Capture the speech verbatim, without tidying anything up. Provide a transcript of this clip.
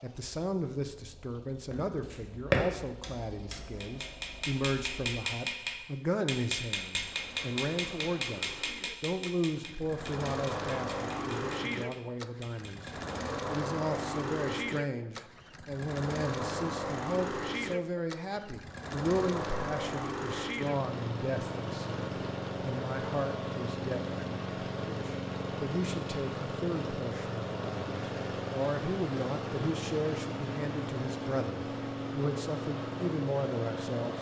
At the sound of this disturbance, another figure, also clad in skins, emerged from the hut, a gun in his hand, and ran towards us. Don't lose poor Fernando's basket in which he brought away the diamonds. It is all so very strange, and when a man has ceased to hope, so very happy. The ruling passion is strong in death, they say, and my heart is yet my wish that he should take a third portion of the diamonds, or if he would not, that his share should be handed to his brother, who had suffered even more than ourselves